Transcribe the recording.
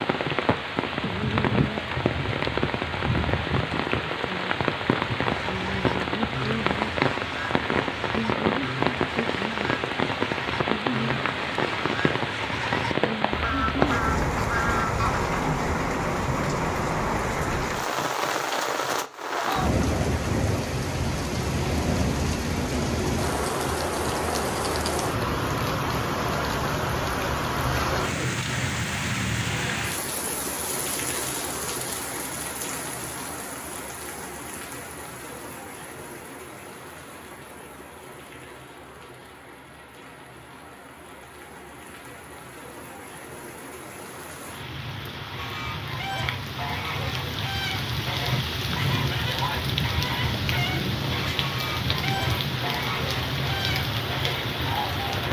(no speech)